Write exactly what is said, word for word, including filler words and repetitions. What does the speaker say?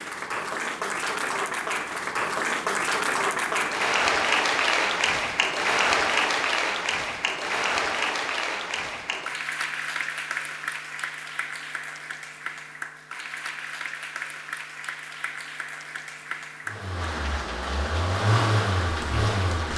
(no speech)